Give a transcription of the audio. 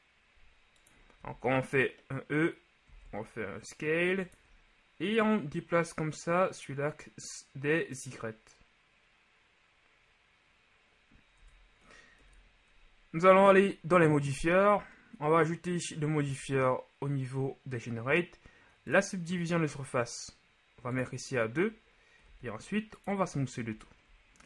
Alors quand on fait un E, on fait un scale. Et on déplace comme ça sur l'axe des Y. Nous allons aller dans les modifieurs. On va ajouter le modifieur au niveau des generate. La subdivision de surface, on va mettre ici à 2. Et ensuite, on va smoother le tout.